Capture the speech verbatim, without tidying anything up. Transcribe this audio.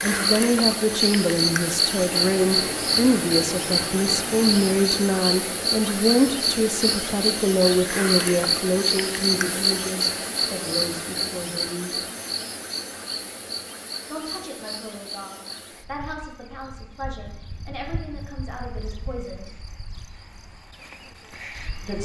And then we have the Chamberlain, who is told Room, envious of that blissful married man, and wont to a sympathetic glow with Olivia, floating through the images that rose before him. Don't touch it, my little dog. That house is the palace of pleasure, and everything that comes out of it is poison.